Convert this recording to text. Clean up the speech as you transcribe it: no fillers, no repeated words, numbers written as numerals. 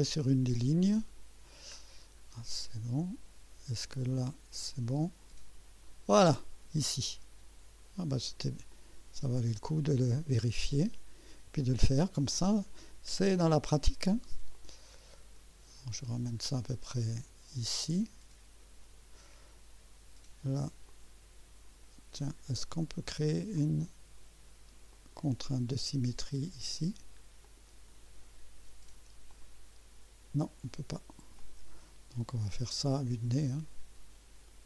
sur une des lignes. Ah, c'est bon. Est-ce que là c'est bon? Voilà, ici. Ah bah ça valait le coup de le vérifier, puis de le faire comme ça. C'est dans la pratique. Hein. Je ramène ça à peu près ici. Là. Tiens, est-ce qu'on peut créer une contrainte de symétrie ici? Non, on ne peut pas. Donc on va faire ça à vue de nez. Hein.